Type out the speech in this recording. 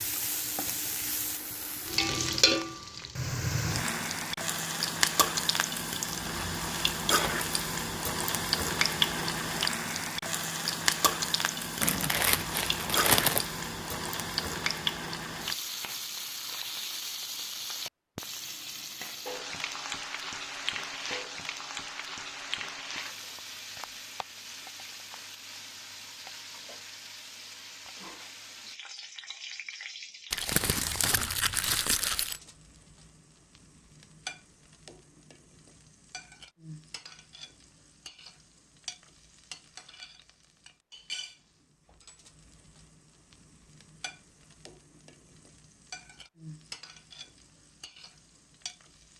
(no speech)